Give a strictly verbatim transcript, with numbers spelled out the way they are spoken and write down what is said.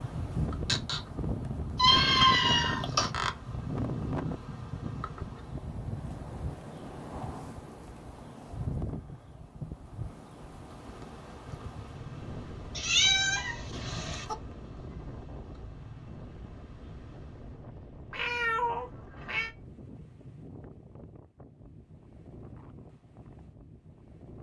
(no speech)